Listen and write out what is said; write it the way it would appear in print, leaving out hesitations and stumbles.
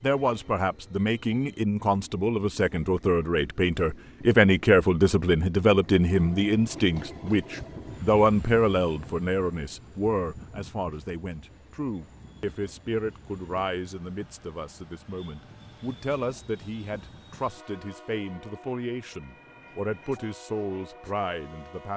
There was perhaps the making in Constable of a second or third-rate painter, if any careful discipline had developed in him the instincts which, though unparalleled for narrowness, were, as far as they went, true. If his spirit could rise in the midst of us at this moment, would tell us that he had trusted his fame to the foliation, or had put his soul's pride into the